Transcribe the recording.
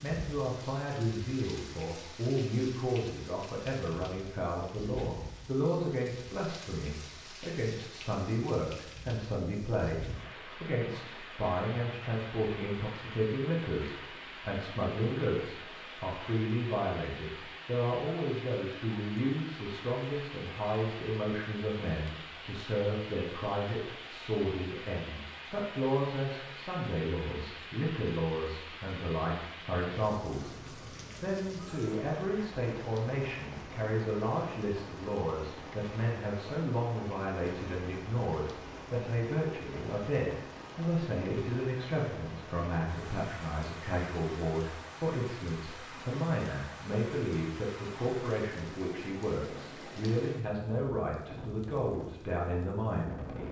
Matthew, our plan revealed for all new causes are forever running foul of the law. The laws against blasphemy, against Sunday work and Sunday play, against buying and transporting intoxicating liquors, and smuggling goods are freely violated. There are always those who will use the strongest and highest emotions of men to serve their private, sordid ends. Such laws as Sunday laws, liquor laws, and the like are examples. Then, too, every state or nation carries a large list of laws that men have so long violated and ignored that they virtually are dead. As I say, it is an extravagance for a man to patronize a casual ward. For instance, a miner may believe that the corporation for which he works really has no right to the gold down in the mine.